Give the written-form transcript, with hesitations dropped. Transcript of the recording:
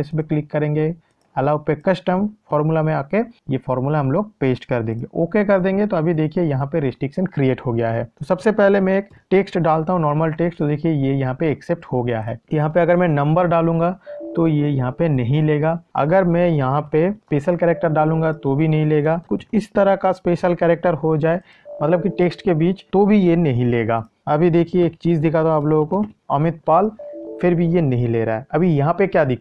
इस पर क्लिक करेंगे, अलाउ पे कस्टम फार्मूला में आके ये फार्मूला हम लोग पेस्ट कर देंगे, ओके कर देंगे। तो अभी देखिए यहाँ पे रिस्ट्रिक्शन क्रिएट हो गया है। तो सबसे पहले मैं एक टेक्स्ट डालता हूँ, नॉर्मल टेक्स्ट, तो देखिए ये यहाँ पे एक्सेप्ट हो गया है। यहाँ पे अगर मैं नंबर डालूंगा तो ये यहाँ पे नहीं लेगा, अगर मैं यहाँ पे स्पेशल कैरेक्टर डालूंगा तो भी नहीं लेगा, कुछ इस तरह का स्पेशल कैरेक्टर हो जाए मतलब कि टेक्स्ट के बीच, तो भी ये नहीं लेगा। अभी देखिए एक चीज़ दिखाता हूँ आप लोगों को, अमित पाल, फिर भी ये नहीं ले रहा है। अभी यहाँ पे क्या